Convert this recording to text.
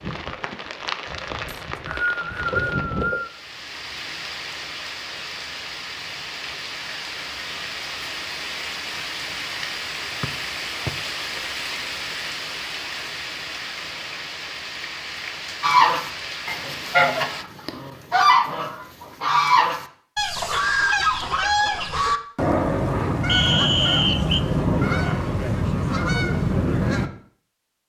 (no speech)